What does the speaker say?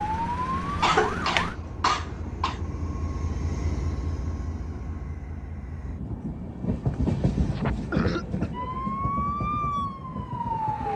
(no speech)